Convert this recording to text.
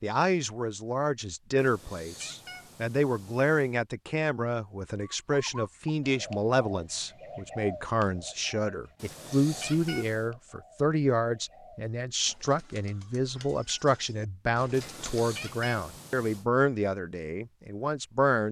The eyes were as large as dinner plates, and they were glaring at the camera with an expression of fiendish malevolence, which made Carnes shudder. It flew through the air for 30 yards and then struck an invisible obstruction and bounded toward the ground. Nearly burned the other day, and once burned,